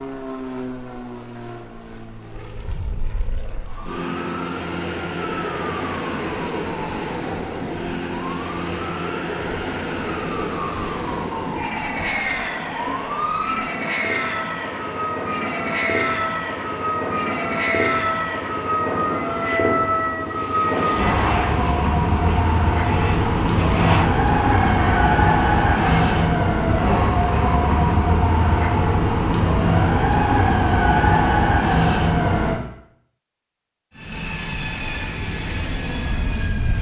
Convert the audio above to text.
(no speech)